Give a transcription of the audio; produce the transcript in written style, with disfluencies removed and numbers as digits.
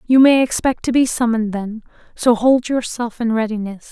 You may expect to be summoned then, so hold yourself in readiness.